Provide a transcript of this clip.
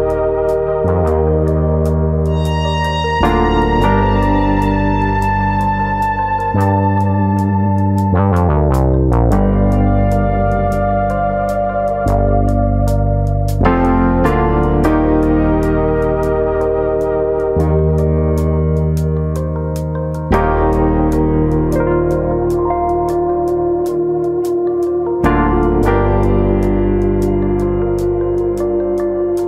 (no speech)